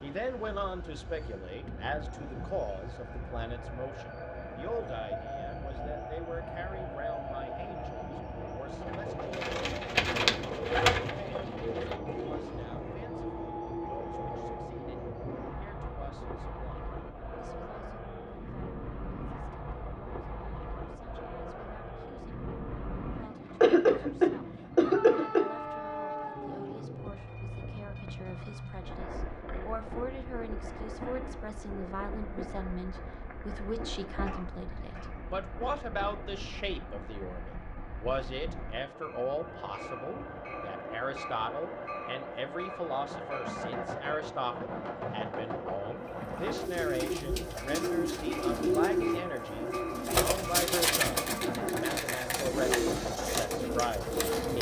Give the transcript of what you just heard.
He then went on to speculate as to the cause of the planet's motion. The old idea was that they were carried round by angels or celestials. It was now fanciful. Those which succeeded appeared to us sublime. Of his prejudice, or afforded her an excuse for expressing the violent resentment with which she contemplated it. But what about the shape of the organ? Was it, after all, possible that Aristotle, and every philosopher since Aristotle, had been wrong? This narration renders the unflagging energy shown by her son, mathematical record, that